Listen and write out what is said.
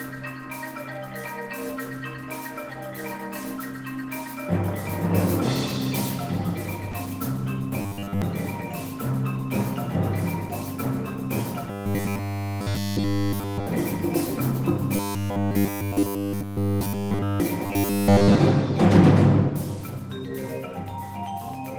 (no speech)